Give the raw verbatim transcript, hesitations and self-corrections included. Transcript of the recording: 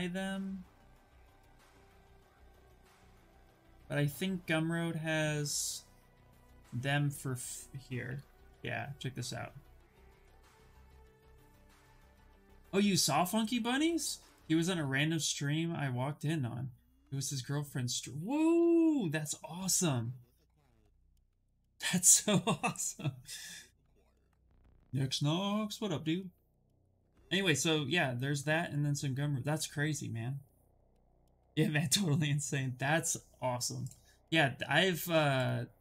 them. But I think Gumroad has them for f here. Yeah, check this out. Oh, you saw Funky Bunnies? He was on a random stream I walked in on. It was his girlfriend's stream. Whoa, that's awesome. That's so awesome. Next Nox, what up, dude? Anyway, so yeah, there's that, and then some Gumroad. That's crazy, man. Yeah, man, totally insane. That's awesome. Yeah, I've uh,